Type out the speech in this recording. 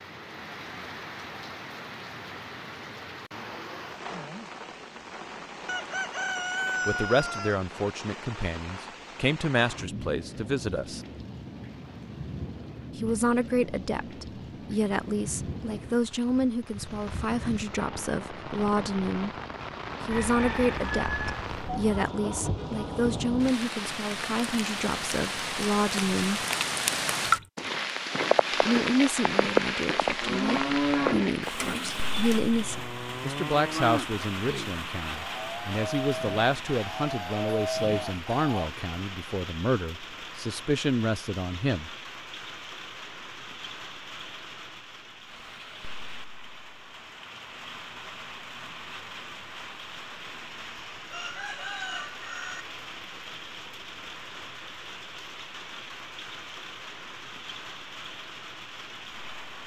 with the rest of their unfortunate companions, came to Master's place to visit us. He was not a great adept, yet at least, like those gentlemen who can swallow 500 drops of laudanum. He was not a great adept, yet at least, like those gentlemen who can swallow 500 drops of laudanum. In an innocent way, my dear Captain, you mean, of course, in an innocent. Mr. Black's house was in Richland County, and as he was the last who had hunted runaway slaves in Barnwell County before the murder, suspicion rested on him.